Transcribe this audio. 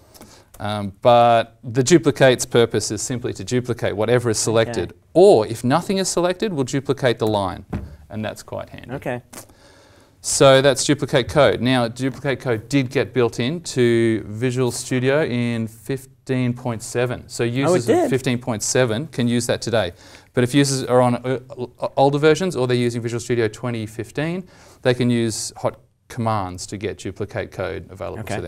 But the duplicate's purpose is simply to duplicate whatever is selected. Okay. Or if nothing is selected, we'll duplicate the line. And that's quite handy. Okay. So that's duplicate code. Now, duplicate code did get built into Visual Studio in 15.7. So users of 15.7 can use that today. But if users are on older versions or they're using Visual Studio 2015, they can use hot commands to get duplicate code available to them.